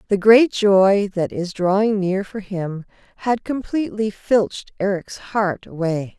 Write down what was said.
The great joy that is drawing near for him had completely filched Eric's heart away.